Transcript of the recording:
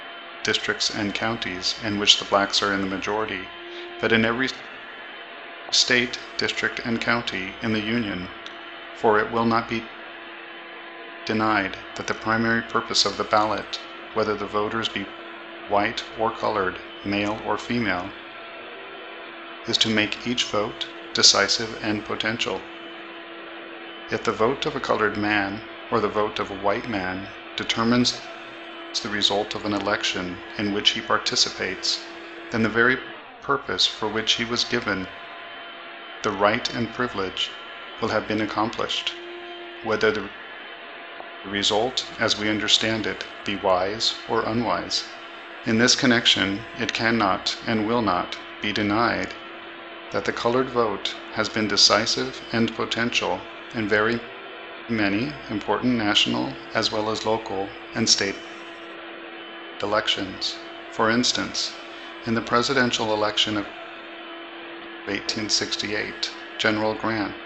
districts and counties in which the blacks are in the majority, that in every state, district, and county in the Union, for it will not be denied that the primary purpose of the ballot, whether the voters be white or colored, male or female, is to make each vote decisive and potential. If the vote of a colored man or the vote of a white man determines the result of an election in which he participates, then the very purpose for which he was given the right and privilege will have been accomplished, whether the result, as we understand it, be wise or unwise. In this connection, it cannot and will not be denied that the colored vote has been decisive and potential in very many important national as well as local and state elections. For instance, in the presidential election of 1868, General Grant